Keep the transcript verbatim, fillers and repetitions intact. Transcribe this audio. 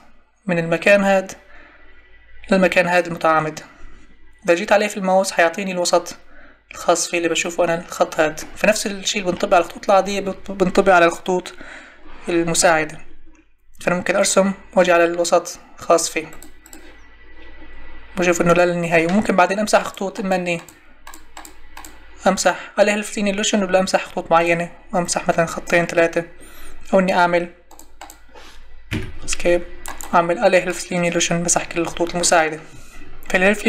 من المكان هاد للمكان هاد المتعامد. إذا جيت عليه في الماوس هيعطيني الوسط الخاص فيه اللي بشوفه أنا الخط هاد. فنفس الشيء اللي بنطبق على الخطوط العادية بنطبق على الخطوط المساعدة. فأنا ممكن أرسم وأجي على الوسط الخاص فيه وأشوف إنه لا للنهاية. وممكن بعدين أمسح خطوط، إما إني أمسح عليها الفتين اللوشن ولا أمسح خطوط معينة وأمسح مثلا خطين ثلاثة، أو إني أعمل اسكيب أعمل عليه الفتين اللوشن مسح كل الخطوط المساعدة. فالهيلف